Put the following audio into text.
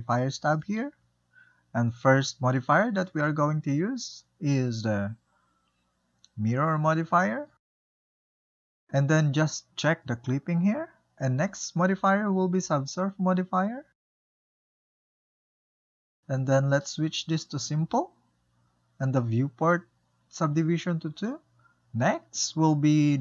modifiers tab here. And first modifier that we are going to use is the mirror modifier. And then just check the clipping here. And next modifier will be subsurf modifier. And then let's switch this to simple. And the viewport subdivision to 2. Next will be